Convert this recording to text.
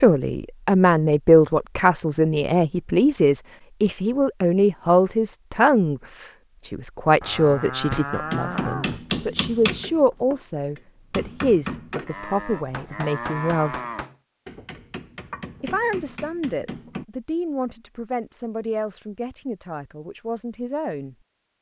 Surely a man may build what castles in the air he pleases, if he will only hold his tongue. She was quite sure that she did not love him, but she was sure also that his was the proper way of making love. If I understand it, the Dean wanted to prevent somebody else from getting a title which wasn't his own.